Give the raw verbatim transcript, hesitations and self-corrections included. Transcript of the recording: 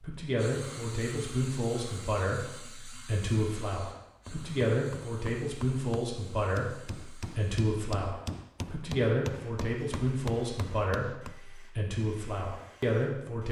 Cook together four tablespoonfuls of butter and two of flour. Cook together four tablespoonfuls of butter and two of flour. Cook together four tablespoonfuls of butter and two of flour. Together four